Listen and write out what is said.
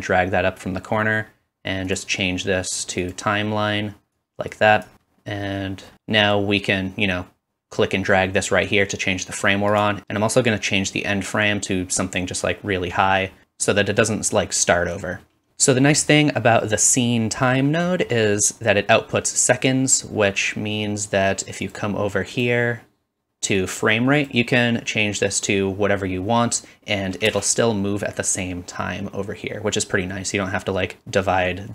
drag that up from the corner and just change this to timeline like that. And now we can, you know, click and drag this right here to change the frame we're on. And I'm also going to change the end frame to something just like really high so that it doesn't like start over. So the nice thing about the scene time node is that it outputs seconds, which means that if you come over here to frame rate, you can change this to whatever you want and it'll still move at the same time over here, which is pretty nice. You don't have to like divide